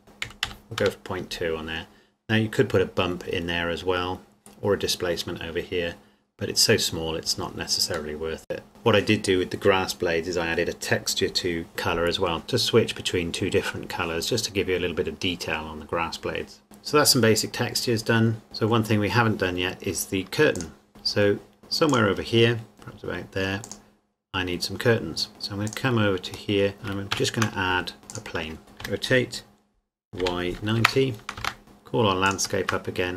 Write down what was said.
We'll go for 0.2 on there. Now you could put a bump in there as well, or a displacement over here, but it's so small it's not necessarily worth it. What I did do with the grass blades is I added a texture to colour as well, to switch between two different colours, just to give you a little bit of detail on the grass blades. So that's some basic textures done. So one thing we haven't done yet is the curtain. So somewhere over here, perhaps about there, I need some curtains. So I'm going to come over to here and I'm just going to add a plane. Rotate Y90, call our landscape up again,